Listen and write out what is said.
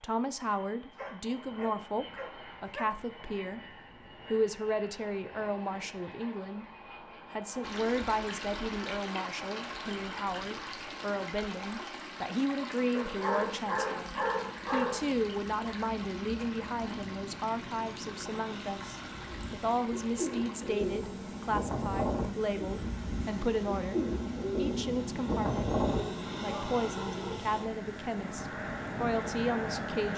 Thomas Howard, Duke of Norfolk, a Catholic peer, who is hereditary Earl Marshal of England, had sent word by his deputy Earl Marshal, Henry Howard, Earl Bendham, that he would agree with the Lord Chancellor. He, too, would not have minded leaving behind him those archives of Simancas, with all his misdeeds dated, classified, labeled, and put in order, each in its compartment, like poisons in the cabinet of a chemist. Royalty on this occasion